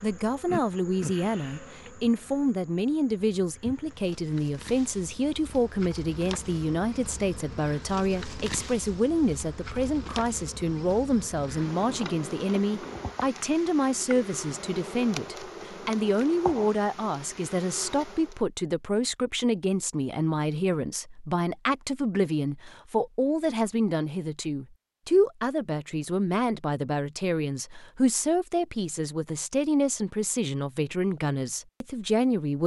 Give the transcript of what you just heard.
The governor of Louisiana informed that many individuals implicated in the offences heretofore committed against the United States at Barataria express a willingness at the present crisis to enroll themselves and march against the enemy. I tender my services to defend it, and the only reward I ask is that a stop be put to the proscription against me and my adherents by an act of oblivion for all that has been done hitherto. 2 other batteries were manned by the Baratarians, who served their pieces with the steadiness and precision of veteran gunners. 8th of January